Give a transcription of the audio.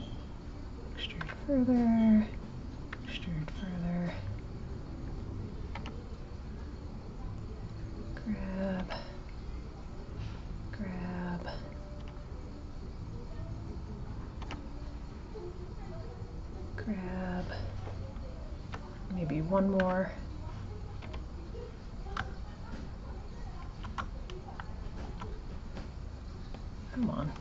Extrude further. Extrude further. Grab. Grab. Grab. Maybe one more. Come on.